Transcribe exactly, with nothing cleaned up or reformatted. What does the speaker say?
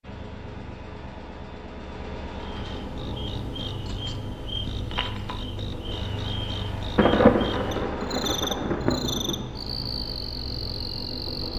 (no speech)